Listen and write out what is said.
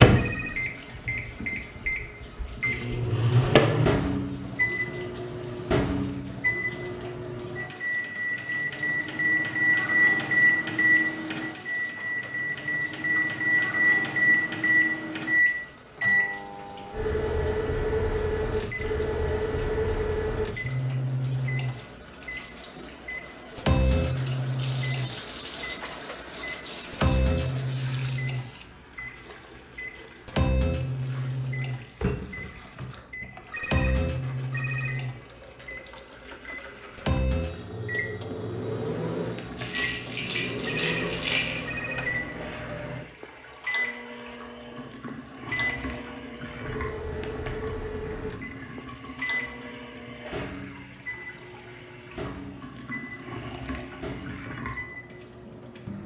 (no speech)